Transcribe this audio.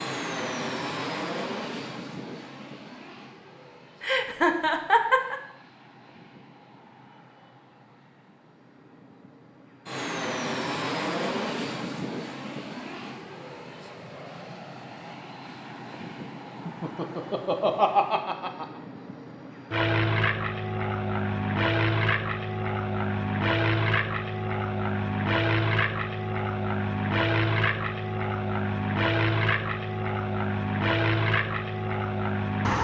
(no speech)